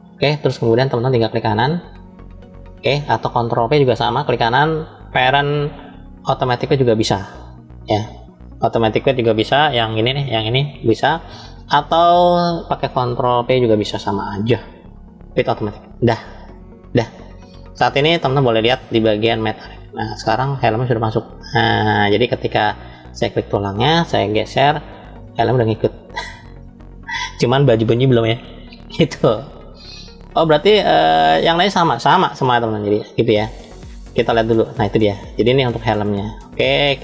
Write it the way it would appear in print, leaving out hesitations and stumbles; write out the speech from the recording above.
Oke, terus kemudian teman-teman tinggal klik kanan. Oke, atau Ctrl P juga sama, klik kanan. Parent automatic juga bisa ya, automatic juga bisa, yang ini nih, yang ini bisa, atau pakai Ctrl P juga bisa, sama aja, Fit automatic. Dah. Saat ini teman-teman boleh lihat di bagian mat. Nah, sekarang helmnya sudah masuk. Nah, jadi ketika saya klik tulangnya, saya geser, helm udah ngikut. Cuman baju bunyi belum ya, gitu. Oh, berarti yang lain sama semua teman-teman, jadi gitu ya. Kita lihat dulu. Nah, itu dia. Jadi ini untuk helmnya. Oke.